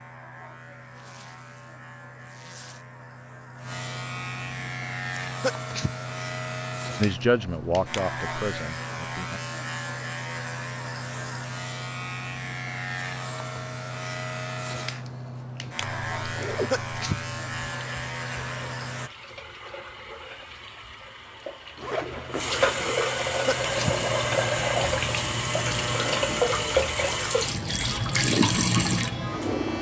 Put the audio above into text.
In his judgment, walked off to prison at the end.